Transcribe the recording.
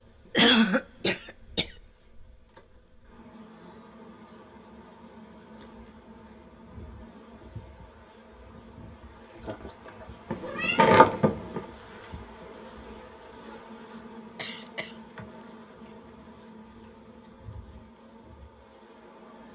(no speech)